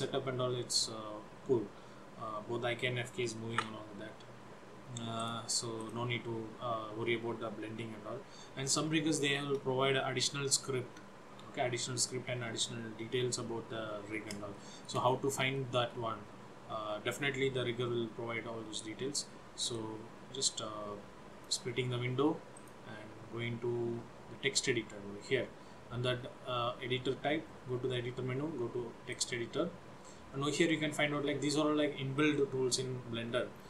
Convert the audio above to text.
setup and all, it's cool. Both IK and FK is moving along with that, so no need to worry about the blending and all. And some riggers, they will provide additional script, okay, additional script and additional details about the rig and all. So how to find that one, definitely the rigger will provide all those details. So just splitting the window and going to the text editor over here. And that editor type, go to the editor menu, go to text editor, and over here you can find out like these are all like inbuilt tools in Blender.